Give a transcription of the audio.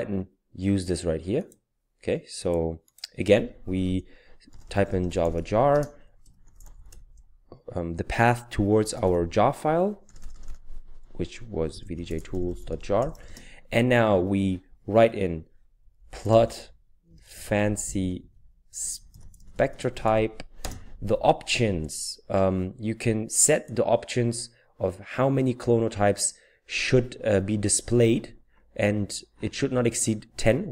and use this right here. Okay, so again, we type in java jar, the path towards our jar file, which was vdjtools.jar, and now we write in plot fancy spectra type the options. You can set the options of how many clonotypes should be displayed, and it should not exceed 10.